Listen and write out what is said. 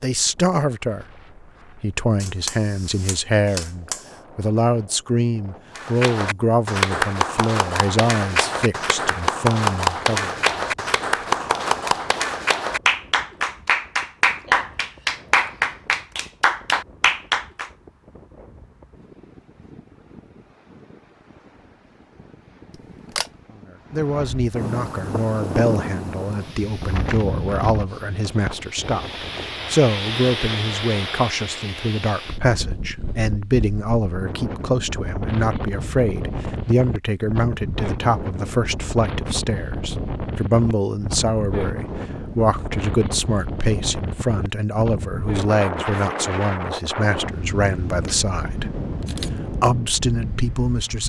They starved her. He twined his hands in his hair and, with a loud scream, rolled grovelling upon the floor, his eyes fixed and foam covered. There was neither knocker nor bell handle at the open door where Oliver and his master stopped, so, groping his way cautiously through the dark passage, and bidding Oliver keep close to him and not be afraid, the undertaker mounted to the top of the first flight of stairs. Mr. Bumble and Sowerberry walked at a good smart pace in front, and Oliver, whose legs were not so long as his master's, ran by the side. "Obstinate people, Mr.